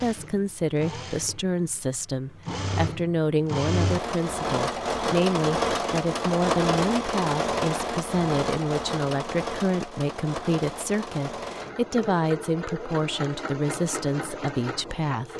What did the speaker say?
us consider the Stern system, after noting one other principle, namely that if more than one path is presented in which an electric current may complete its circuit, it divides in proportion to the resistance of each path.